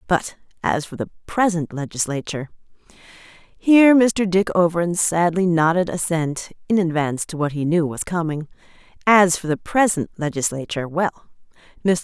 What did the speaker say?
But as for the present legislature, here Mr. Dick Overend sadly nodded assent in advance to what he knew was coming. As for the present legislature, well, Mr.